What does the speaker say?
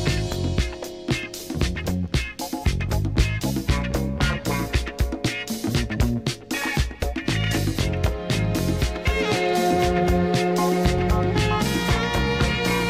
(no speech)